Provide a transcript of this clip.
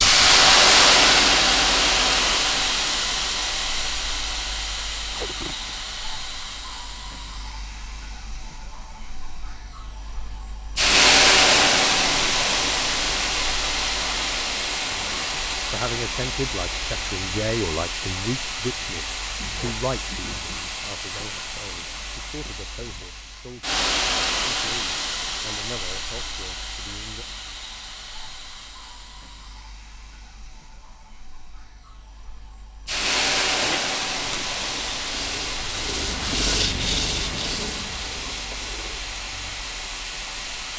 For having attempted, like Catherine Gay or like the weak witness, to write these things after they themselves reported a cohort of soldiers and another elsewhere to be investigated.